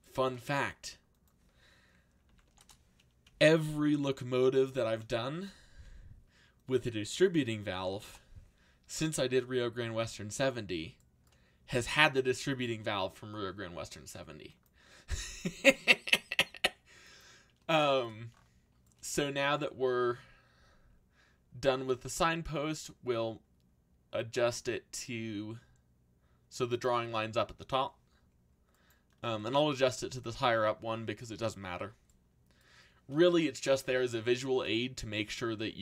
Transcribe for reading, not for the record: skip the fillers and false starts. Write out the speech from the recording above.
Fun fact. Every locomotive that I've done with a distributing valve since I did Rio Grande Western 70 has had the distributing valve from Rio Grande Western 70. So now that we're done with the signpost, we'll adjust it to so the drawing line's up at the top. And I'll adjust it to the higher up one because it doesn't matter. Really, it's just there as a visual aid to make sure that